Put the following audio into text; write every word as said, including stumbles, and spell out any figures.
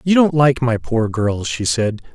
"You don't like my poor girls," she said.